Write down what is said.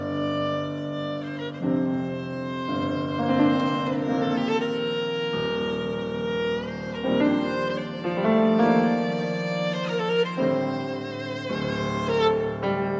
(no speech)